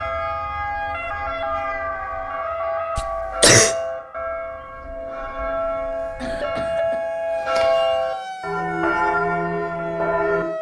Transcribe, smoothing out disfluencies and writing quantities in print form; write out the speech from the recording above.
(no speech)